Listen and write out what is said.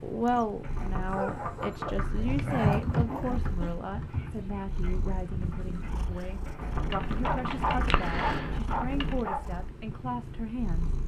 Well, now, it's just as you say. Of course, Marilla, said Matthew, rising and putting the cup away. Dropping her precious pocket bag, she sprang forward a step and clasped her hands.